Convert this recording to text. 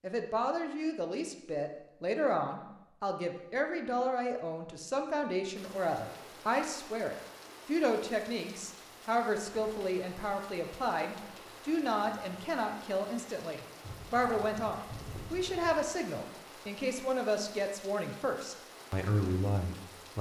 If it bothers you the least bit, later on, I'll give every dollar I own to some foundation or other. I swear it. Judo techniques, however skillfully and powerfully applied, do not and cannot kill instantly. Barbara went on. We should have a signal, in case one of us gets warning first. My early life.